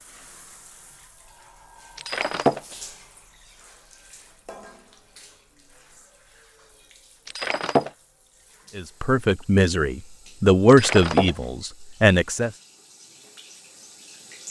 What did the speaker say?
Is perfect misery, the worst of evils, and excess.